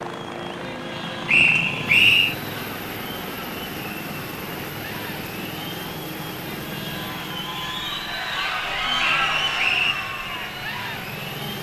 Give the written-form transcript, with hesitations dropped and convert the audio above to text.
(no speech)